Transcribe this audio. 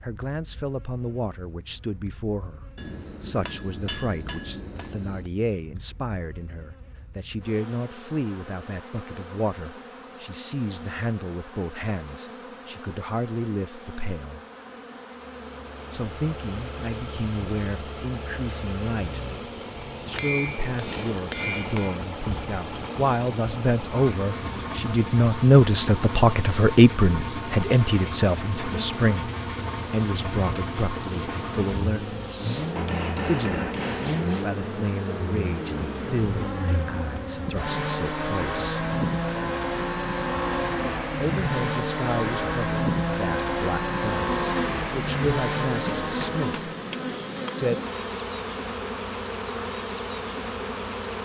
her glance fell upon the water which stood before her. Such was the fright which the Thénardier inspired in her that she dared not flee without that bucket of water. She seized the handle with both hands. She could hardly lift the pail. So thinking, I became aware of increasing light, strode past Europe to the door and peeped out. While thus bent over, she did not notice that the pocket of her apron had emptied itself into the spring, and was brought abruptly to full alertness, vigilance, by the flame of rage that filled my eyes thrust so close. Overhead the sky was covered with vast black clouds, which were like masses of smoke.